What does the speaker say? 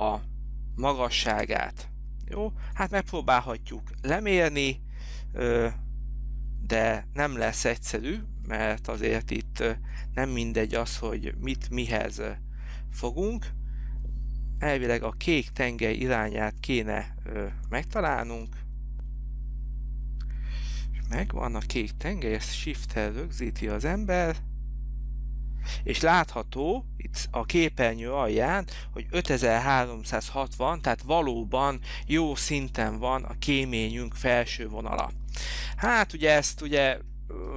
a magasságát. Jó, hát megpróbálhatjuk lemérni, de nem lesz egyszerű, mert azért itt nem mindegy az, hogy mit mihez fogunk. Elvileg a kék tengely irányát kéne megtalálnunk. Megvan a kék tengely, ezt Shift-tel rögzíti az ember. És látható itt a képernyő alján, hogy 5360, tehát valóban jó szinten van a kéményünk felső vonala. Hát ugye ezt ugye